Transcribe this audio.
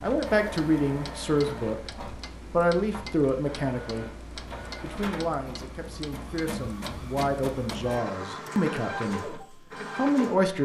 I went back to reading Sir's book, but I leafed through it mechanically. Between the lines, it kept seeing fearsome, wide-open jaws. Tell me, Captain, how many oysters